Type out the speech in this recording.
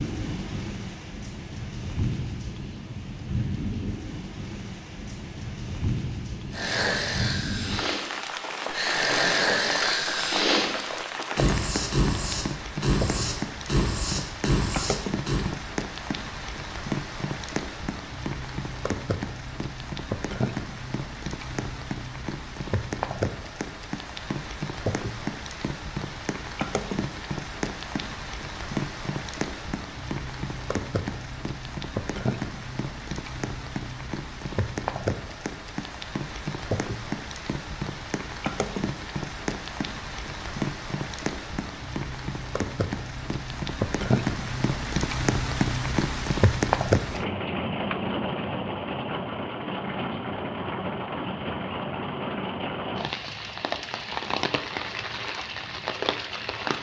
(no speech)